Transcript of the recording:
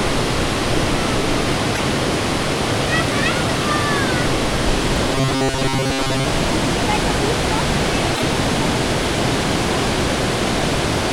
(no speech)